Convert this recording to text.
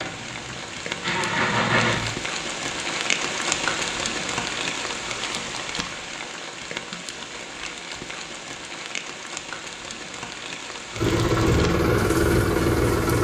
(no speech)